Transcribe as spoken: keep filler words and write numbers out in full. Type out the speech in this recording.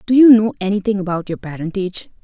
Do you know anything about your parentage?